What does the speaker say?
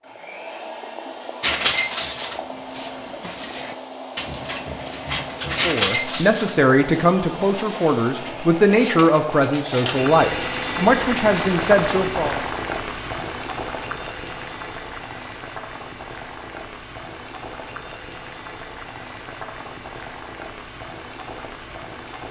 Necessary to come to closer quarters with the nature of present social life, much which has been said so far.